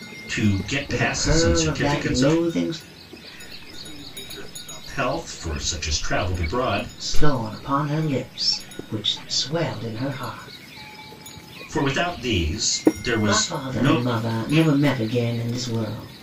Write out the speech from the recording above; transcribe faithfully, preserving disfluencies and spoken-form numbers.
to get tests and certificates of things. Health, for such as travel abroad, flown upon her lips, which swelled in her heart. For without these, there was My father no... and mother never met again in this world.